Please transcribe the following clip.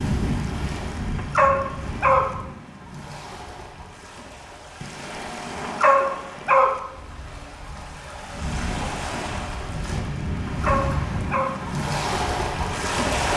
(no speech)